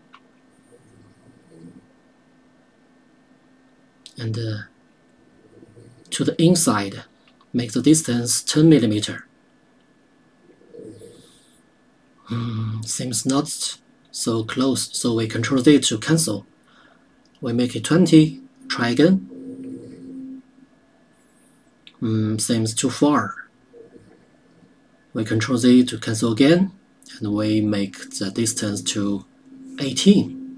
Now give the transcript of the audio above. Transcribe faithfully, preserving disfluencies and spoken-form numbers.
and uh, to the inside, make the distance ten millimeter. Hmm, seems not so close, so we control Z to cancel. We make it twenty, try again. Hmm, seems too far. We control Z to cancel again, and we make the distance to eighteen.